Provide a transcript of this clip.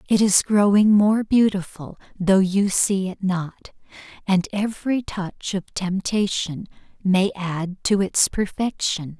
It is growing more beautiful, though you see it not, and every touch of temptation may add to its perfection.